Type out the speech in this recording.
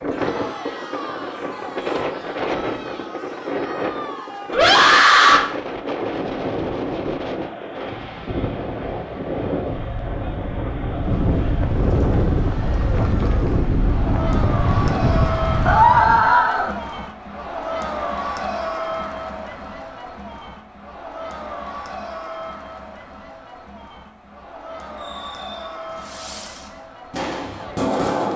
(no speech)